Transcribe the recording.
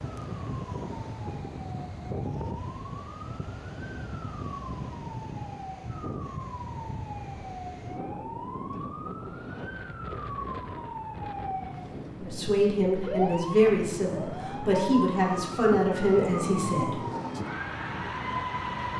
Persuade him and was very civil, but he would have his fun out of him, as he said.